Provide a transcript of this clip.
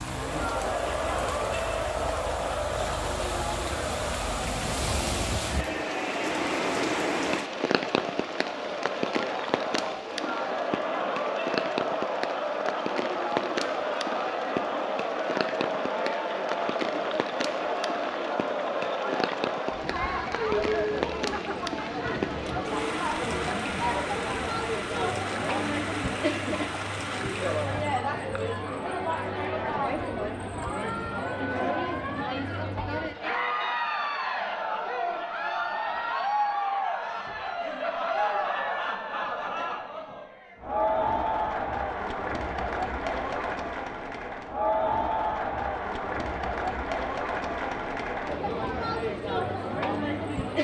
(no speech)